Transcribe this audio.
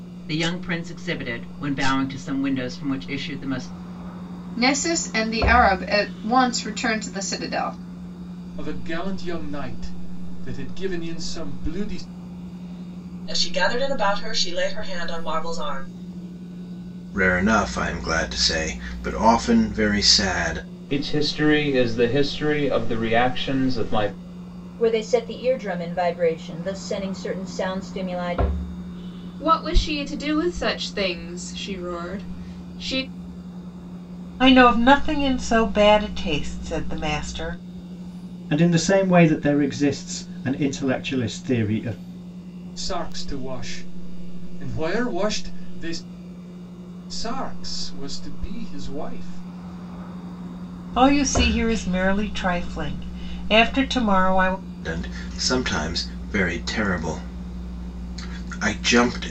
the young prince exhibited when bowing to some windows from which issued the most... Nessus and the Arab at once returned to the citadel. Of a gallant young knight that had given in some bloody... As she gathered it about her, she laid her hand on Warble's arm. Rare enough, I am glad to say, but often very sad. Its history is the history of the reactions of my... Where they set the eardrum in vibration, thus sending certain sound stimuli. What was she to do with such things? She roared. I know of nothing in so bad a taste, said the master. And in the same way that there exists an intellectualist theory of sarks to wash, and where washed this sarks was to be his wife. All you see here is merely trifling. After tomorrow I will... And sometimes very terrible. I jumped